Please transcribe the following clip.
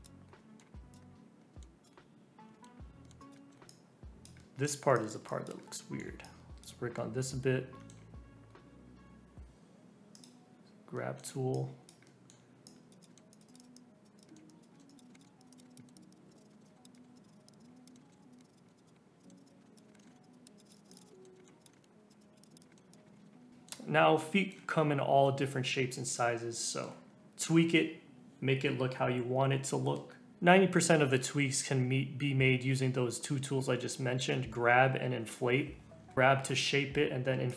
This part is the part that looks weird. Let's work on this a bit. Grab tool. Now feet come in all different shapes and sizes, so tweak it, make it look how you want it to look. 90% of the tweaks can be made using those two tools I just mentioned, grab and inflate. Grab to shape it and then